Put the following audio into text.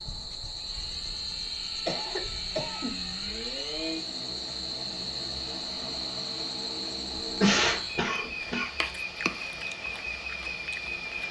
(no speech)